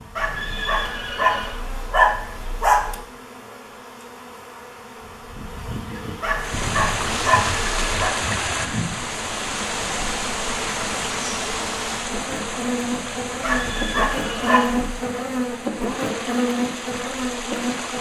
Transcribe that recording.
(no speech)